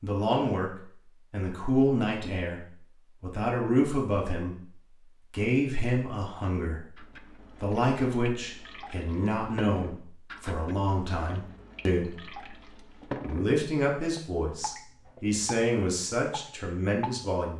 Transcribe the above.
The long work and the cool night air, without a roof above him, gave him a hunger, the like of which he had not known for a long time. Lifting up his voice, he sang with such tremendous volume